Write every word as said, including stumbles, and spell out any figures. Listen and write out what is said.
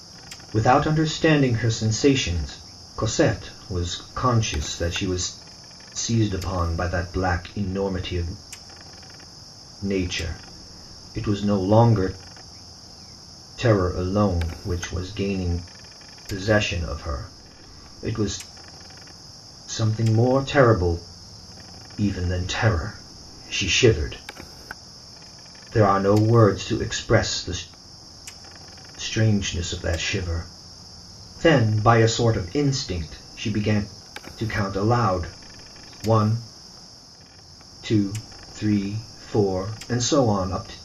Without understanding her sensations, Cosette was conscious that she was seized upon by that black enormity of nature. It was no longer terror alone which was gaining possession of her. It was something more terrible even than terror. She shivered. There are no words to express the strangeness of that shiver. Then, by a sort of instinct, she began to count aloud. One, two, three, four, and so on up to